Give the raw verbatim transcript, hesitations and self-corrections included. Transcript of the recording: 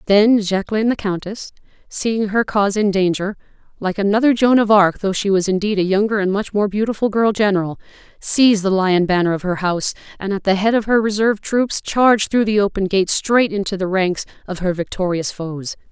Then Jacqueline the Countess, seeing her cause in danger, like another Joan of Arc, though she was indeed a younger and much more beautiful girl general, seized the lion banner of her house, and at the head of her reserve troops charged through the open gate straight into the ranks of her victorious foes.